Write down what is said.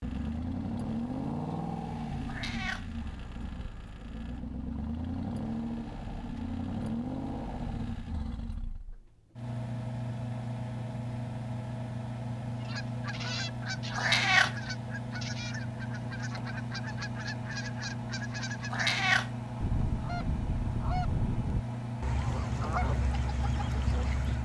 (no speech)